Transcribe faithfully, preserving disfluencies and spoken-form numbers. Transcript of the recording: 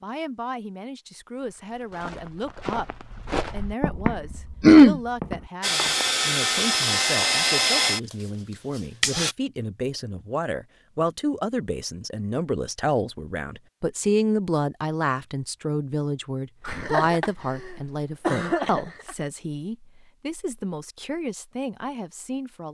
By and by, he managed to screw his head around and look up. And there it was. Ill luck that had him. When I came to myself, Mister Chelsea was kneeling before me, with her feet in a basin of water, while two other basins and numberless towels were round. But seeing the blood, I laughed and strode villageward, blithe of heart and light of foot. Well, says he, this is the most curious thing I have seen for a